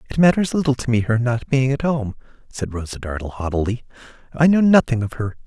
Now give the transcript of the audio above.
"It matters little to me her not being at home," said Rosa Dartle haughtily. "I know nothing of her.